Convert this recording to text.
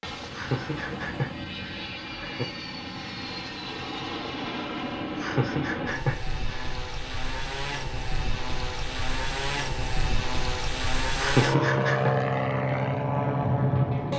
(no speech)